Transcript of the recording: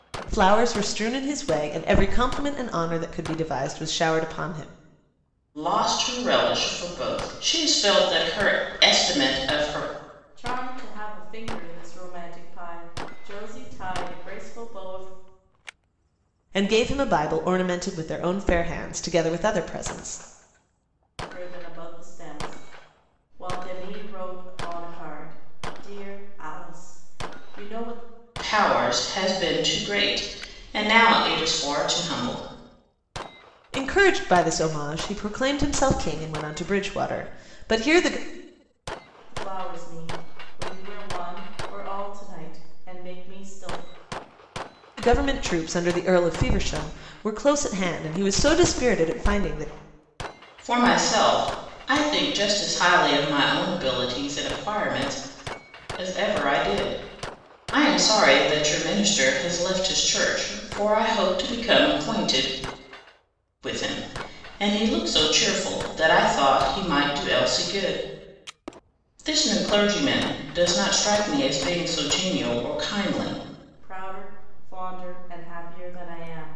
Flowers were strewn in his way, and every compliment and honour that could be devised was showered upon him. Lost her relish for both. She has felt that her estimate of her... Charmed to have a finger in this romantic pie, Josie tied a graceful bow of... and gave him a Bible ornamented with their own fair hands, together with other presents. Ribbon about the stems, while Denis wrote on a card, "Dear Alice, you know what powers has been too great, and now it is far too humble." Encouraged by this homage, he proclaimed himself king and went on to Bridgewater. But here the flowers mean, will you wear one or all tonight, and make me still? The government troops under the Earl of Feversham were close at hand, and he was so dispirited at finding that... For myself, I think just as highly of my own abilities and acquirements as ever I did. I am sorry that your minister has left his church, for I hope to become acquainted with him, and he looked so cheerful that I thought he might do Elsie good. This new clergyman does not strike me as being so genial or kindly. Prouder, fonder, and happier than I am.